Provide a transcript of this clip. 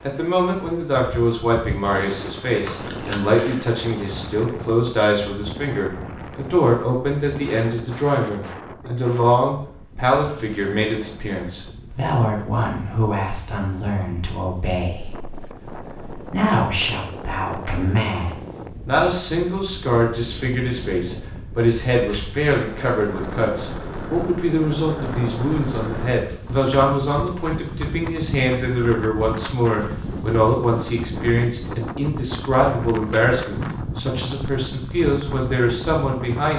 At the moment when the doctor was wiping Marius' face, and lightly touching his still closed eyes with his finger, a door opened at the end of the drawing room, and a long, pallid figure made its appearance. "Thou art one who hast unlearned to obey. Now shalt thou command." Not a single scar disfigured his face, but his head was fairly covered with cuts. What would be the result of these wounds on the head? Valjean was on the point of dipping his hand in the river once more, when all at once he experienced an indescribable embarrassment, such as a person feels when there is someone behind